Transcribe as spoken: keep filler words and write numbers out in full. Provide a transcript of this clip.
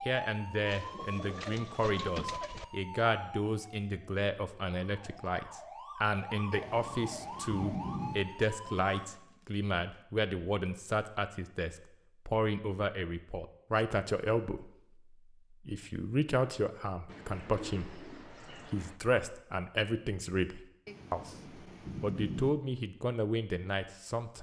Here and there in the green corridors, a guard dozed in the glare of an electric light. And in the office too, a desk light glimmered where the warden sat at his desk, poring over a report. Right at your elbow. If you reach out your arm, you can touch him. He's dressed and everything's ready. But they told me he'd gone away in the night sometime.